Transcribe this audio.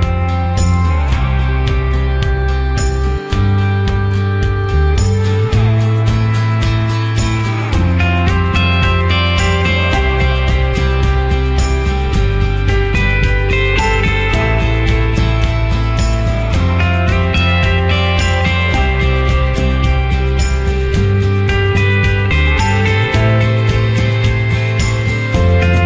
(no speech)